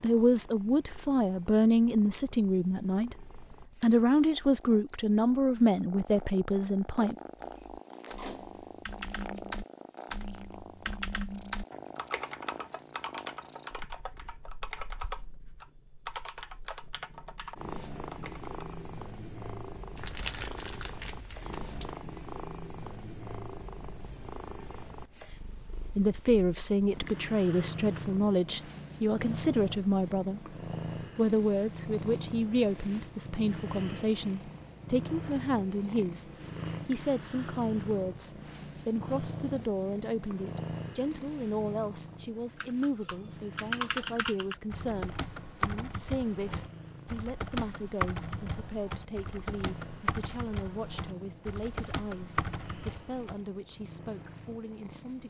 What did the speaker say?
There was a wood fire burning in the sitting room that night, and around it was grouped a number of men with their papers and pipes. In the fear of seeing it betray this dreadful knowledge, you are considerate of my brother," were the words with which he reopened this painful conversation. Taking her hand in his, he said some kind words, then crossed to the door and opened it. Gentle in all else, she was immovable so far as this idea was concerned, and, seeing this, he let the matter go and prepared to take his leave. Mr. Challoner watched her with dilated eyes, the spell under which she spoke falling in some degree